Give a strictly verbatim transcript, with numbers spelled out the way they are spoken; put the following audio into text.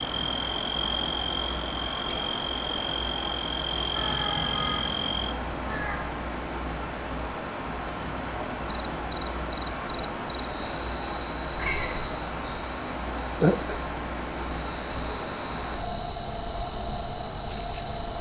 (no speech)